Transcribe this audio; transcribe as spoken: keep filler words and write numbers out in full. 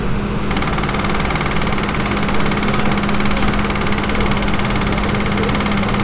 (no speech)